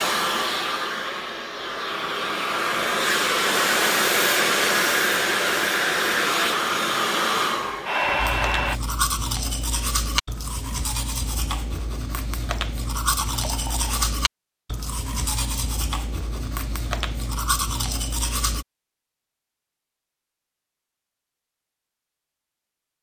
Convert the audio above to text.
(no speech)